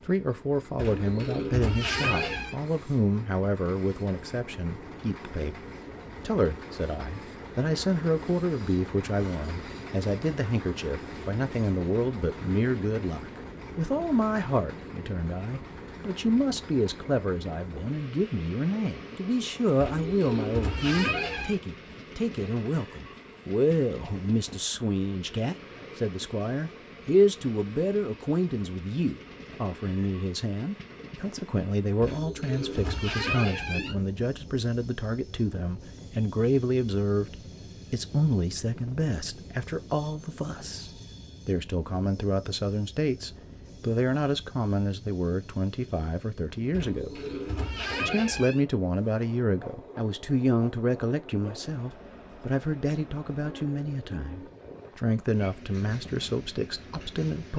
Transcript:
3 or 4 followed him without bidding his shot, all of whom, however, with one exception, heaped bait. "Tell her," said I, "that I sent her a quarter of beef which I won, as I did the handkerchief, by nothing in the world but mere good luck." "With all my heart," returned I; "but you must be as clever as I've been, and give me your name." "To be sure I will, my old friend. Take it and welcome." "Well, Mr. Swinge cat," said the squire, "here's to a better acquaintance with you," offering me his hand. Consequently they were all transfixed with astonishment when the judges presented the target to them, and gravely observed, "It's only second best, after all the fuss." They are still common throughout the Southern States, though they are not as common as they were 25 or 30 years ago. Chance led me to one about a year ago. I was too young to recollect you myself, but I've heard Daddy talk about you many a time. Strength enough to master Soap Stick's obstinate